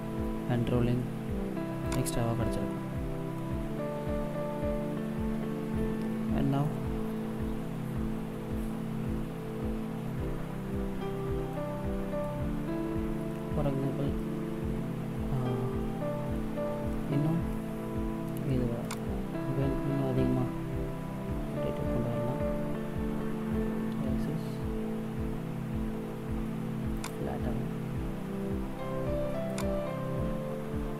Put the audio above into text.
Controlling எக்ஸ்ட்ராவாக கிடச்சிருக்கும். And now for example இன்னும் இது இன்னும் அதிகமாக டேட்டா கொண்டு வரலாம். ஃப்ளாட்டாக